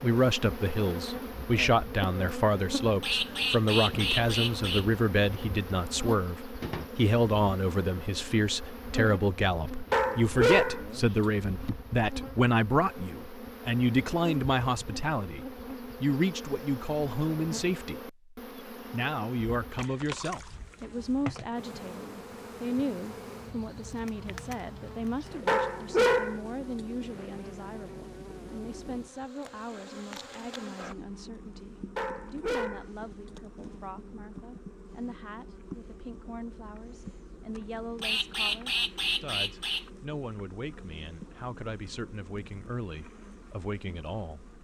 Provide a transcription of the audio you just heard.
We rushed up the hills. We shot down their farther slopes. From the rocky chasms of the riverbed he did not swerve. He held on over them his fierce, terrible gallop. "You forget," said the raven, "that when I brought you, and you declined my hospitality, you reached what you call home in safety. Now you are come of yourself." It was most agitating. They knew, from what the Samite had said, that they must have wished for something more than usually undesirable, and they spent several hours in most agonizing uncertainty. "Do put on that lovely purple frock, Martha, and the hat with the pink cornflowers, and the yellow lace collar." Besides, no one would wake me, and how could I be certain of waking early, of waking at all?